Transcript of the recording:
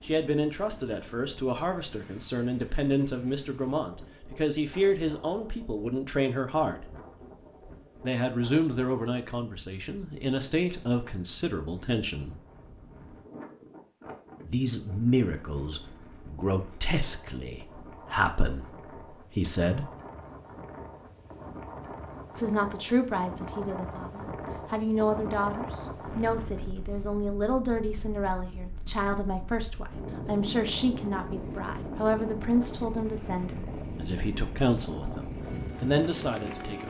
She had been entrusted at first to a harvester concern independent of Mr. Grammont, because he feared his own people wouldn't train her hard. They had resumed their overnight conversation in a state of considerable tension. "These miracles grotesquely happen," he said. "'Tis not the true bride," said he to the father. "Have you no other daughters?" "No," said he, "there is only a little dirty Cinderella here, the child of my first wife. I am sure she cannot be the bride." However, the prince told him to send her, as if he took counsel with them, and then decided to take a